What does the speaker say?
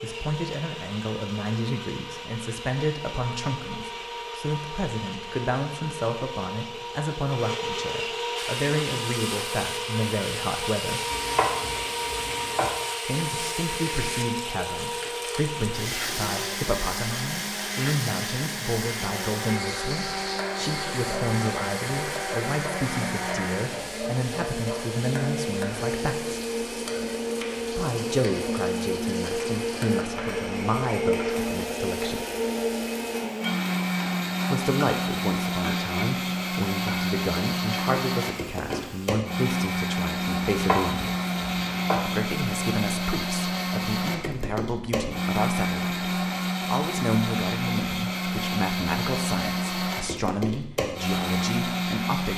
is pointed at an angle of 90 degrees and suspended upon trunkums, so that the President could balance himself upon it as upon a rocking chair, a very agreeable fact in the very hot weather. Indistinctly perceived caverns, frequented by hippopotami, green mountains bordered by golden rosewood, sheep with horns of ivory, a white species of deer, and inhabitants with membranous wings like bats. "By Jove," cried J.T. Maston, "we must put my boat at the next election." It was delightful once upon a time, when we mounted a gun and hardly was it cast when one hastened to triumph in the face of the enemy. Griffin has given us proofs of the incomparable beauty of our satellite, always known regarding the moon, which mathematical science, astronomy, geology, and optics